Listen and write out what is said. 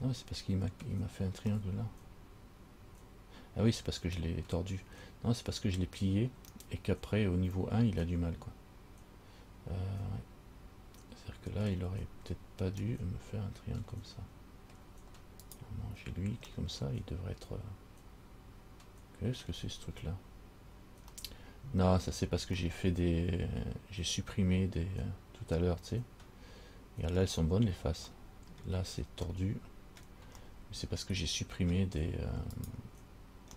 Non, c'est parce qu'il m'a fait un triangle là. Ah oui, c'est parce que je l'ai tordu. Non, c'est parce que je l'ai plié et qu'après, au niveau 1, il a du mal, quoi. Ouais. C'est-à-dire que là, il aurait peut-être pas dû me faire un triangle comme ça. Non, chez lui, qui comme ça, il devrait être... Qu'est-ce que c'est ce truc-là? Non, ça c'est parce que j'ai fait des... J'ai supprimé des... tout à l'heure, tu sais. Et là, elles sont bonnes, les faces. Là, c'est tordu. C'est parce que j'ai supprimé des